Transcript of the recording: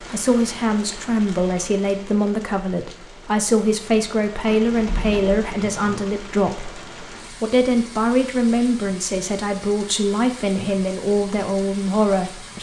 I saw his hands tremble as he laid them on the coverlet. I saw his face grow paler and paler, and his underlip drop. What dead and buried remembrances had I brought to life in him in all their old horror?